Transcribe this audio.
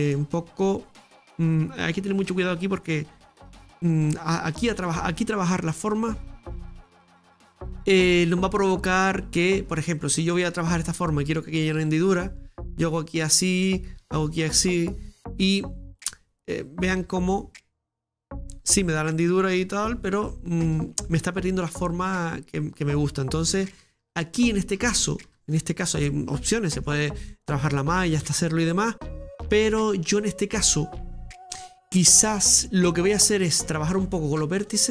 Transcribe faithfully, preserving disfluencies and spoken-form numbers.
eh, un poco... Mmm, hay que tener mucho cuidado aquí porque mmm, a, aquí, a trabajar, aquí trabajar la forma eh, nos va a provocar que, por ejemplo, si yo voy a trabajar esta forma y quiero que haya una hendidura, yo hago aquí así, hago aquí así y eh, vean cómo sí me da la hendidura y tal, pero mmm, me está perdiendo la forma que, que me gusta. Entonces aquí en este caso, en este caso hay opciones, se puede trabajar la malla hasta hacerlo y demás, pero yo en este caso quizás lo que voy a hacer es trabajar un poco con los vértices.